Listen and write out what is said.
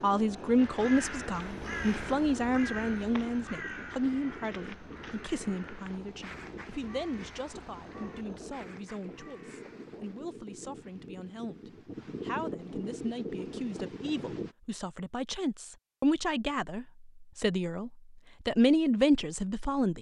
All his grim coldness was gone, and he flung his arms around the young man's neck, hugging him heartily and kissing him on either cheek. If he then was justified in doing so of his own choice, and wilfully suffering to be unhelmed, how then can this knight be accused of evil who suffered it by chance? From which I gather, said the Earl, that many adventures have befallen thee.